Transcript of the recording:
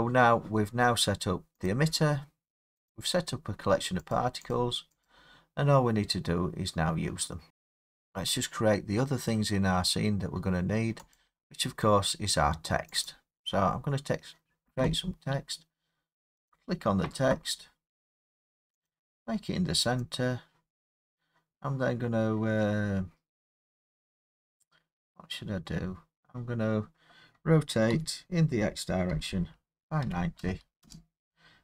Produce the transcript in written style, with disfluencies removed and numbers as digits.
Now we've now set up the emitter, we've set up a collection of particles, and all we need to do is now use them. Let's just create the other things in our scene that we're going to need, which of course is our text. So I'm going to create some text, click on the text, make it in the center. I'm then going to, what should I do? I'm going to rotate in the X direction by 90.